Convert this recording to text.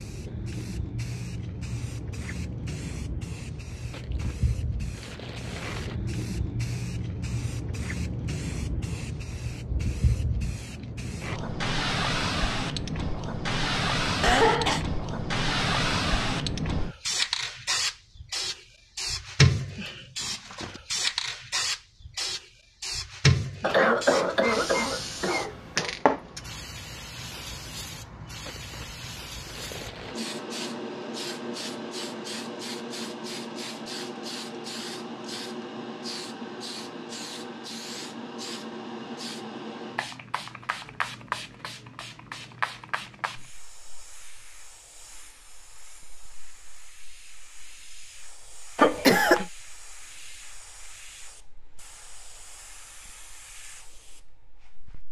(no speech)